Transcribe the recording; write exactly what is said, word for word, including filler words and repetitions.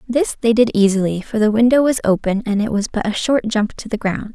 This they did easily, for the window was open and it was but a short jump to the ground.